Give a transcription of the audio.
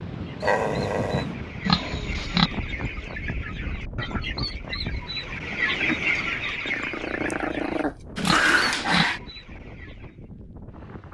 (no speech)